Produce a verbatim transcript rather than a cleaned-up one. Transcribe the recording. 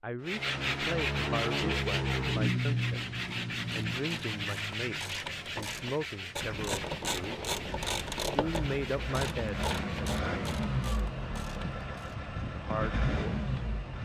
I reached the place where Rupa, my sunset, and drinking much mace, and smoking several cigarettes, soon made up my bed at night. Part four.